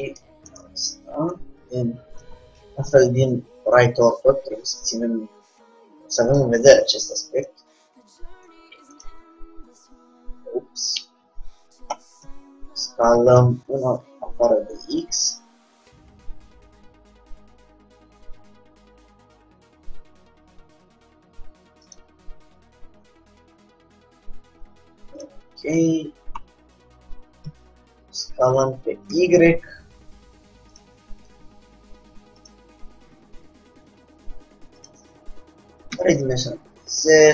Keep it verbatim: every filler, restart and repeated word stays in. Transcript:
then afel din right order, trebuie să ținem, să avem în vedere acest aspect. Ups. Scalăm până afară de X. Ok. Scalăm pe Y. Redimensionăm Z.